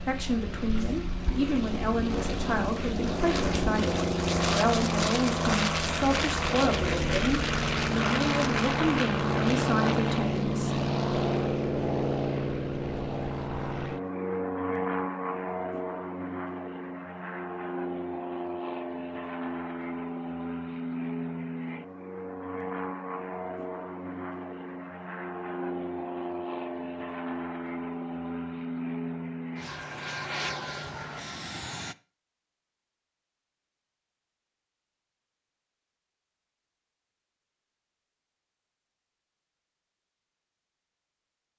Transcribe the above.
Affection between them, even when Ellen was a child, had been quite one-sided, for Ellen had always been a selfish, spoiled little thing, and had never had to look in vain for any sign of her tenderness.